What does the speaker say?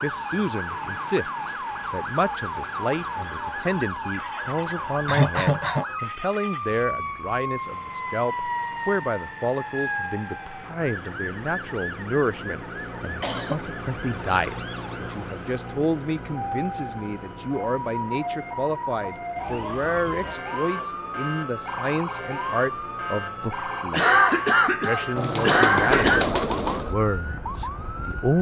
Miss Susan insists that much of this light and its attendant heat falls upon my head, compelling there a dryness of the scalp, whereby the follicles have been deprived of their natural nourishment, and have consequently died. What you have just told me convinces me that you are by nature qualified for rare exploits in the science and art of book-keeping. Expressions of humanity, words,